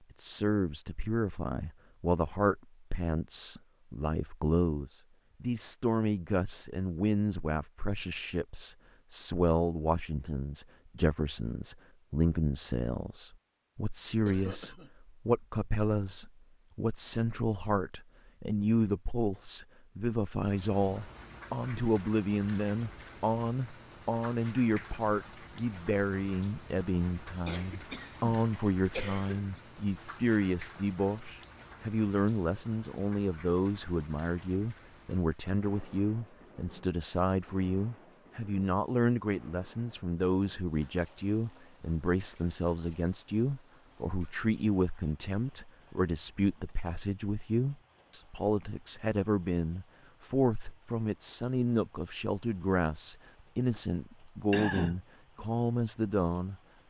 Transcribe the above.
It serves to purify, while the heart pants, life glows. These stormy gusts and winds waft precious ships, swelled Washington's, Jefferson's, Lincoln's sails. What Sirius, what Capella's, what central heart, and you the pulse, vivifies all. On to oblivion then, on, and do your part, ye burying, ebbing tide. On for your time, ye furious debauch. Have you learned lessons only of those who admired you, and were tender with you, and stood aside for you? Have you not learned great lessons from those who reject you, and brace themselves against you, or who treat you with contempt, or dispute the passage with you? Politics had ever been. Forth from its sunny nook of sheltered grass, innocent, golden, calm as the dawn,